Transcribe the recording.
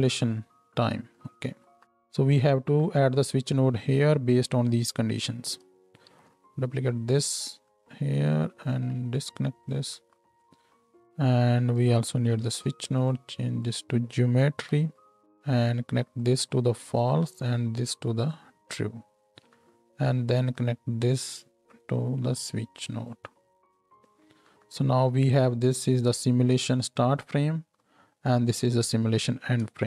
calculation time. Okay, so we have to add the switch node here based on these conditions. Duplicate this here and disconnect this, and we also need the switch node. Change this to geometry and connect this to the false and this to the true, and then connect this to the switch node. So now we have, this is the simulation start frame and this is the simulation end frame.